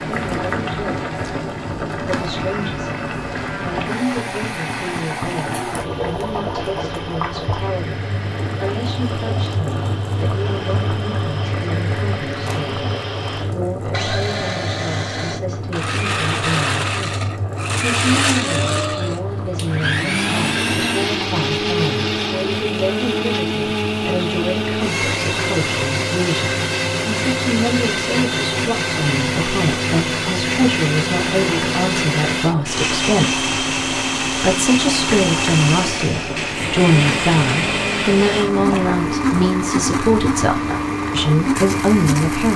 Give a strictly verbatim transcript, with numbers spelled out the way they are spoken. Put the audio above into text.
But such a spirit of generosity, drawn like down, can never long amount means to support itself. Is only apparent.